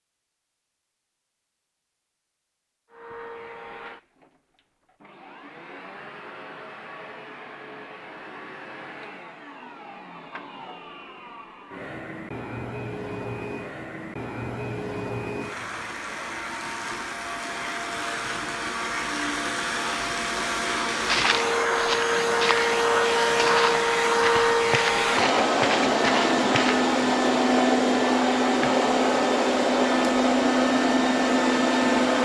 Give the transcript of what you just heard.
(no speech)